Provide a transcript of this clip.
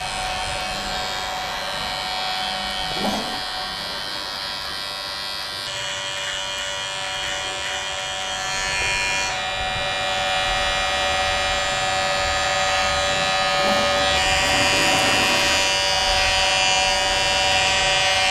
(no speech)